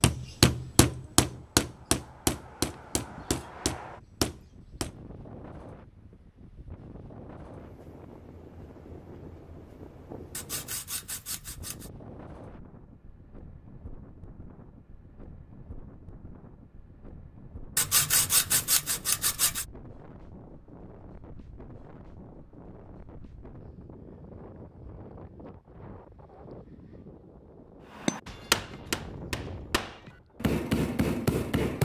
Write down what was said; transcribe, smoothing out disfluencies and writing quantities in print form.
(no speech)